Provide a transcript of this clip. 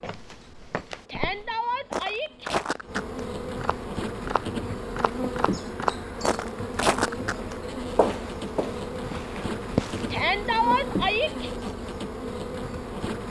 $10 are you kidding? $10 are you kidding?